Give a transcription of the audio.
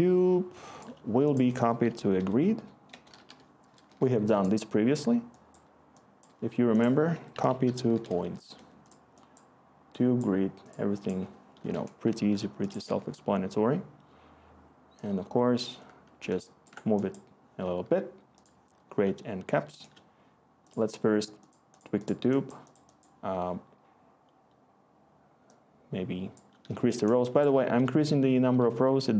cube will be copied to a grid. We have done this previously. If you remember, copy 2 points to grid, everything, you know, pretty easy, pretty self-explanatory. And of course, just move it a little bit, create end caps. Let's first tweak the tube, maybe increase the rows. By the way, I'm increasing the number of rows. It